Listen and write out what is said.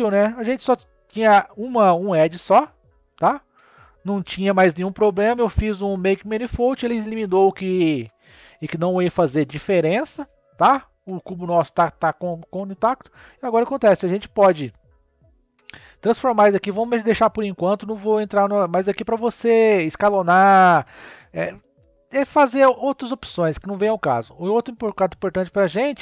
né? A gente só tinha um Edge só, tá? Não tinha mais nenhum problema. Eu fiz um Make Manifold, ele eliminou o que não ia fazer diferença, tá? O cubo nosso tá com intacto. E agora acontece, a gente pode transformar isso aqui. Vamos deixar por enquanto, não vou entrar mais aqui para você escalonar, fazer outras opções que não vem ao caso. O outro importante para a gente